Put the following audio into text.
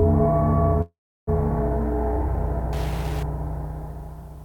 (no speech)